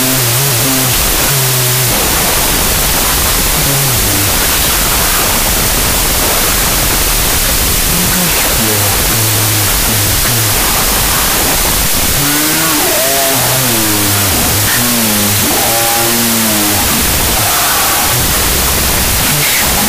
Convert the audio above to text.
(no speech)